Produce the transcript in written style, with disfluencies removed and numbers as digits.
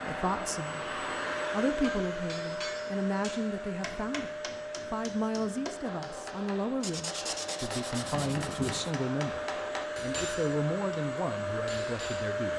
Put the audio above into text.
I thought so. Other people have heard it and imagined that they have found it, 5 miles east of us on the lower ridge. Would be confined to a single member, and if there were more than one who had neglected their duty,